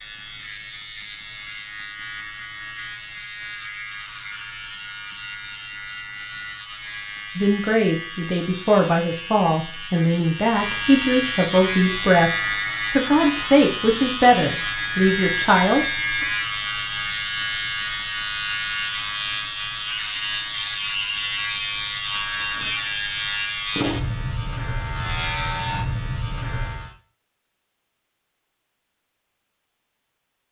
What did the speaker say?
Been grazed the day before by his fall, and leaning back, he drew several deep breaths. For God's sake, which is better? Leave your child?